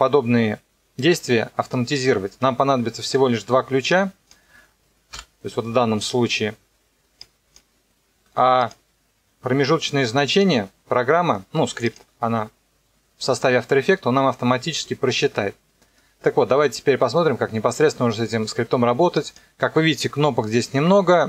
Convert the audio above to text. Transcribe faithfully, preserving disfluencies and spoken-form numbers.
подобные действия автоматизировать. Нам понадобится всего лишь два ключа. То есть вот в данном случае. А промежуточные значения программа, ну скрипт, она в составе After Effects, он нам автоматически просчитает. Так вот, давайте теперь посмотрим, как непосредственно уже с этим скриптом работать. Как вы видите, кнопок здесь немного.